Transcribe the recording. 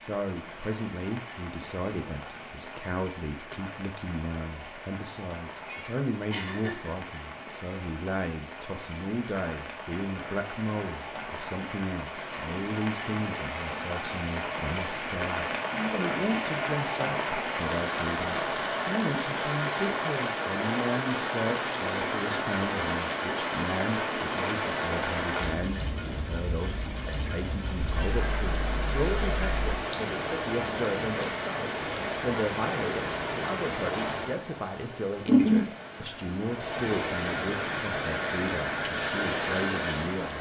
So, presently, he decided that it was cowardly to keep looking round, and besides, it only made him more frightened. So he lay, tossing all day, hearing the black mole or something else, all these things and himself saying, I must go. I don't want to dress up, said Elfrida. I want to find Dickory. And the man who searched until was found him, which the man, it was the red-headed man he heard of, had taken from Talbot Court. All the detectives the observant themselves, when their violator, the other party, justified in feeling injured. But she knew what to do, and it was Elfrida, and she was brave and knew it.